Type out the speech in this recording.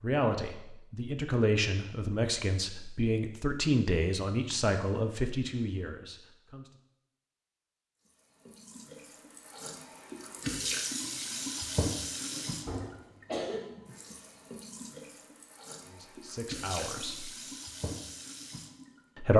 Reality: the intercalation of the Mexicans being 13 days on each cycle of 52 years comes to $6 hours.